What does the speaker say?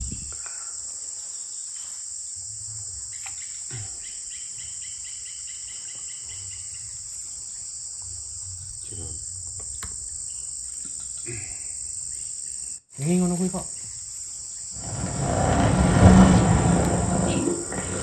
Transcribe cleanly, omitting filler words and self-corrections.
Ngayon ngono kuwi kok.